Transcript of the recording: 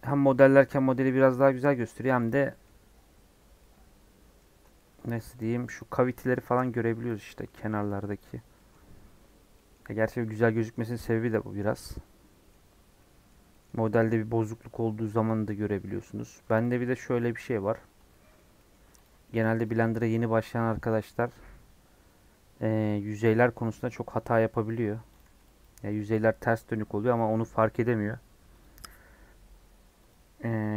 hem modellerken modeli biraz daha güzel gösteriyor hem de nasıl diyeyim, şu cavity'leri falan görebiliyoruz işte kenarlardaki. Gerçi güzel gözükmesinin sebebi de bu biraz. Modelde bir bozukluk olduğu zaman da görebiliyorsunuz. Bende bir de şöyle bir şey var. Genelde Blender'a yeni başlayan arkadaşlar yüzeyler konusunda çok hata yapabiliyor. Yüzeyler ters dönük oluyor ama onu fark edemiyor.